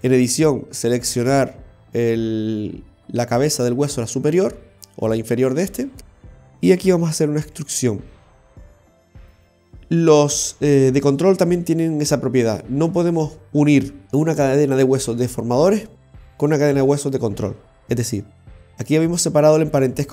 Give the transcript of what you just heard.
En edición, seleccionar la cabeza del hueso, la superior o la inferior de este. Y aquí vamos a hacer una extrusión. Los de control también tienen esa propiedad. No podemos unir una cadena de huesos deformadores con una cadena de huesos de control. Es decir, aquí habíamos separado el parentesco